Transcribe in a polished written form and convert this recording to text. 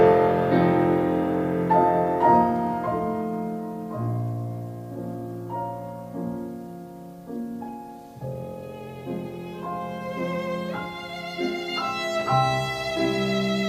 (no speech)